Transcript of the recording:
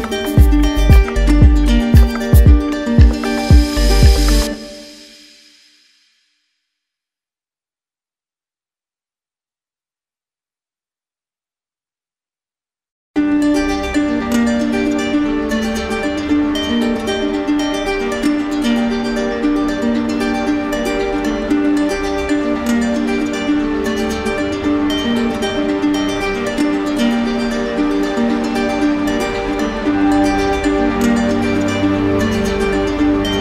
(no speech)